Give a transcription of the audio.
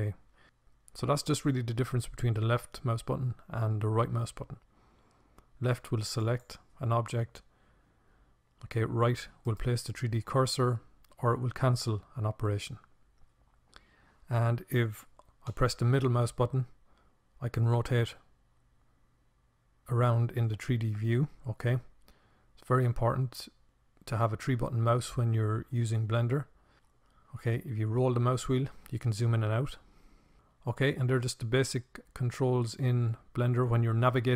Okay. So that's just really the difference between the left mouse button and the right mouse button. Left will select an object. Okay, right will place the 3D cursor, or it will cancel an operation. And if I press the middle mouse button, I can rotate around in the 3D view. Okay, it's very important to have a 3-button mouse when you're using Blender. Okay, if you roll the mouse wheel, you can zoom in and out. Okay, and they're just the basic controls in Blender when you're navigating